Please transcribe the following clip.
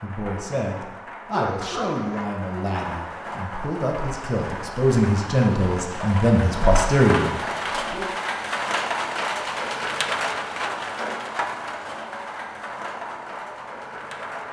The boy said, "I will show you I am Aladdin," and pulled up his kilt, exposing his genitals and then his posterior.